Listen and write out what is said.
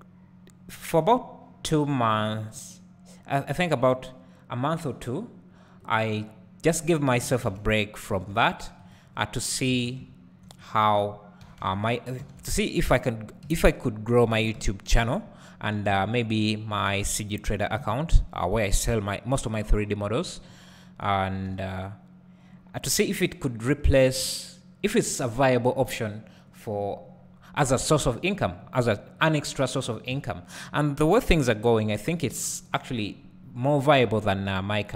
For about 2 months, I think about a month or two, I just give myself a break from that to see how if I could grow my YouTube channel and maybe my CG Trader account where I sell most of my 3D models, and to see if it could replace, if it's a viable option as a source of income, as an extra source of income. And the way things are going, I think it's actually more viable than my